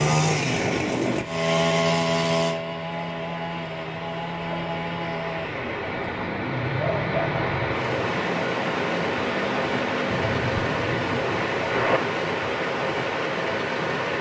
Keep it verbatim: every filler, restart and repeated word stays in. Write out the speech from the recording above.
(no speech)